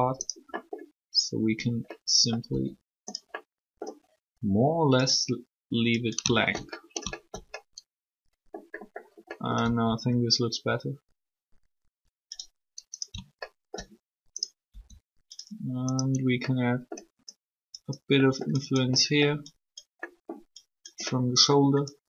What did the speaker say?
so we can simply more or less leave it blank. And I think this looks better. And we can add a bit of influence here from the shoulder